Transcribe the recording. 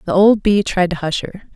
The old bee tried to hush her,